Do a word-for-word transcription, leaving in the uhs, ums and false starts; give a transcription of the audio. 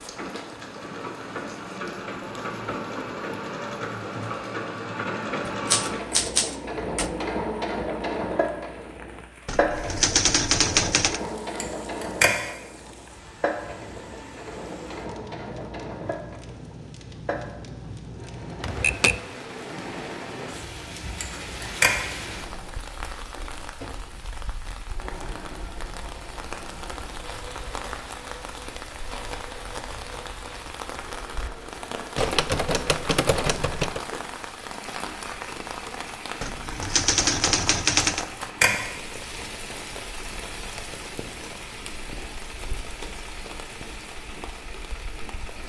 (no speech)